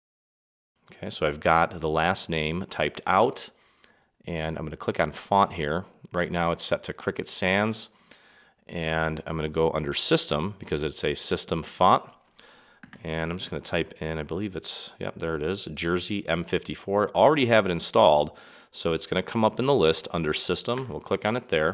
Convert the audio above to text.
Okay, so I've got the last name typed out, and I'm going to click on font here. Right now it's set to Cricut Sans, and I'm going to go under System because it's a system font. And I'm just going to type in, I believe it's, yep, there it is, Jersey M54. Already have it installed, so it's going to come up in the list under System. We'll click on it there.